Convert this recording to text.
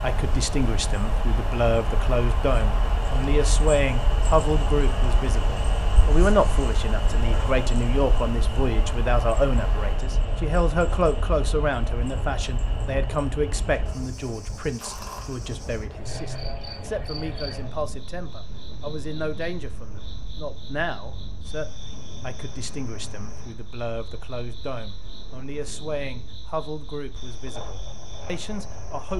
I could distinguish them through the blur of the closed dome. Only a swaying, puzzled group was visible. But we were not foolish enough to leave Greater New York on this voyage without our own apparatus. She held her cloak close around her in the fashion they had come to expect from the George Prince, who had just buried his sister. Except for Miko's impulsive temper, I was in no danger from them. Not now, certainly. I could distinguish them through the blur of the closed dome. Only a swaying, huddled group was visible. Nations are hopeless.